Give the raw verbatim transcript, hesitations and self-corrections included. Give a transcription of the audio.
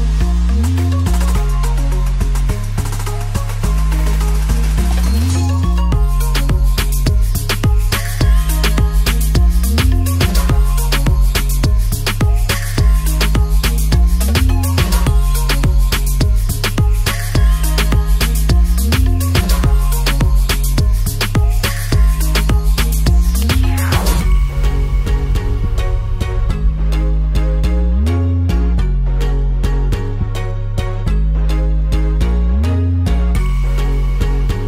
(no speech)